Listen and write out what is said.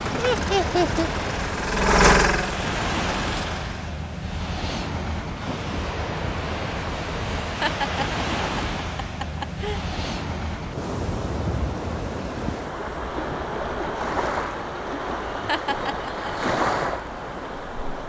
(no speech)